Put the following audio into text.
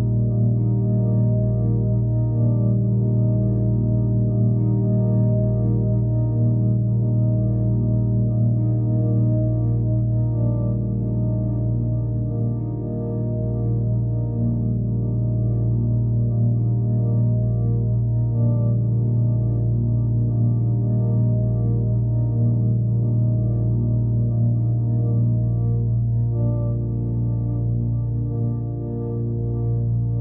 (no speech)